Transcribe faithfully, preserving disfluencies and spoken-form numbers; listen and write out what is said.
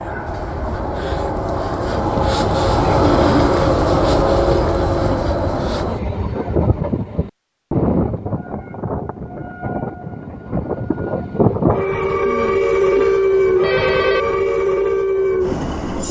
(no speech)